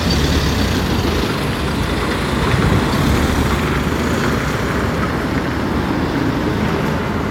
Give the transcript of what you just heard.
(no speech)